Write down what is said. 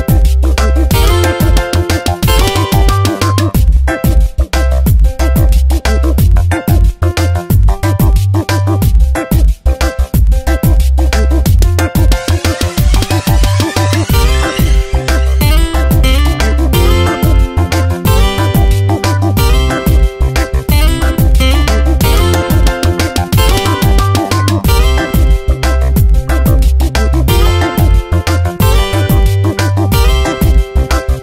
(no speech)